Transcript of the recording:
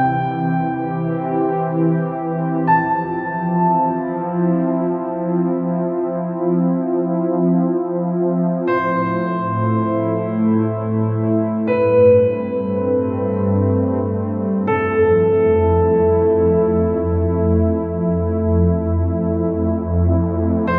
(no speech)